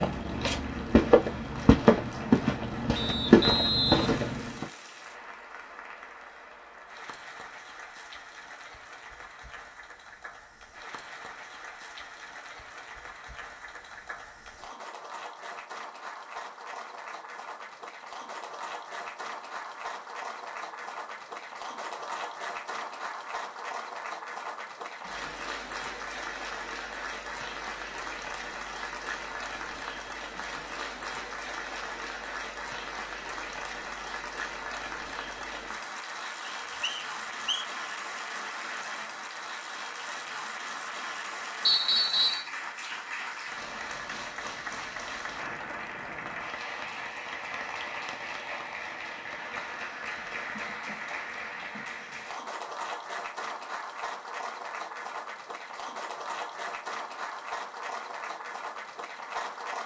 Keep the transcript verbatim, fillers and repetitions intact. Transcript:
(no speech)